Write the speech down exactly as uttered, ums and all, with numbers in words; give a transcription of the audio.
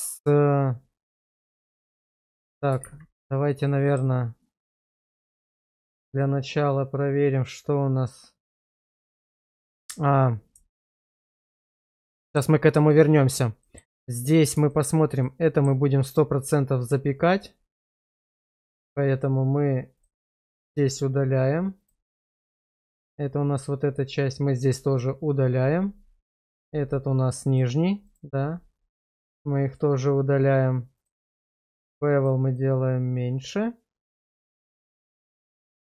Так, давайте, наверное, для начала проверим, что у нас. А, сейчас мы к этому вернемся. Здесь мы посмотрим, это мы будем сто процентов запекать. Поэтому мы здесь удаляем. Это у нас вот эта часть, мы здесь тоже удаляем. Этот у нас нижний, да. Мы их тоже удаляем. Bevel мы делаем меньше.